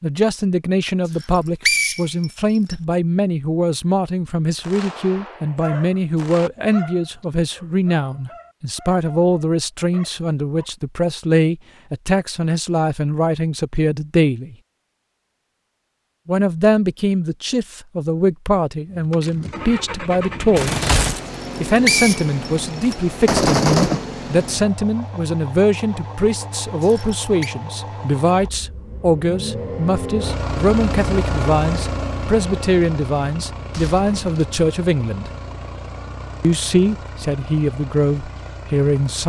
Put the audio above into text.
The just indignation of the public was inflamed by many who were smarting from his ridicule and by many who were envious of his renown. In spite of all the restraints under which the press lay, attacks on his life and writings appeared daily. One of them became the chief of the Whig party and was impeached by the Tories. If any sentiment was deeply fixed in him, that sentiment was an aversion to priests of all persuasions, Levites, augurs, muftis, Roman Catholic divines, Presbyterian divines, divines of the Church of England. "You see," said he of the Grove, hearing